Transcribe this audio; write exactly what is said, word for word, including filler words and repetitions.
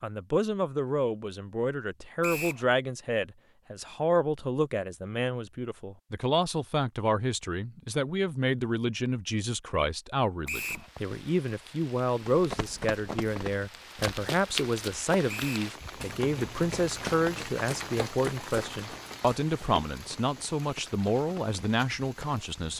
On the bosom of the robe was embroidered a terrible dragon's head, as horrible to look at as the man was beautiful. The colossal fact of our history is that we have made the religion of Jesus Christ our religion. There were even a few wild roses scattered here and there, and perhaps it was the sight of these that gave the princess courage to ask the important question. Brought into prominence not so much the moral as the national consciousness